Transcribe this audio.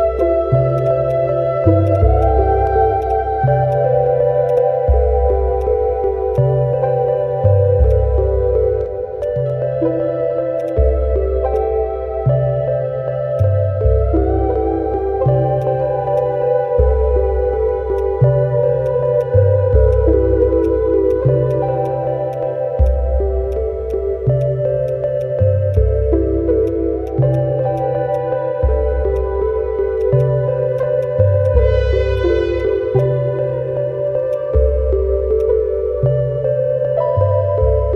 (no speech)